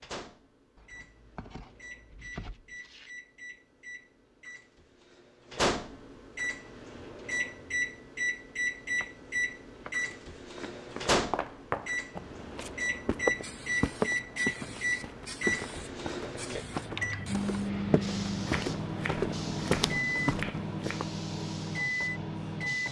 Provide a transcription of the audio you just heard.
(no speech)